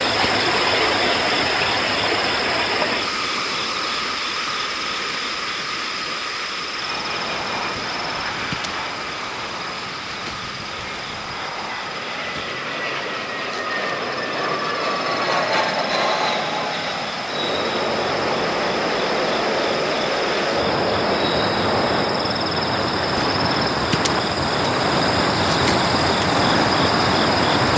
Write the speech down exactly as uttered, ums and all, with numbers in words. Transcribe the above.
(no speech)